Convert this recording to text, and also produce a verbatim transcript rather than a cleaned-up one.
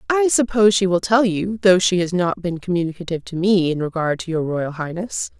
I suppose she will tell you, though she has not been communicative to me in regard to your Royal Highness.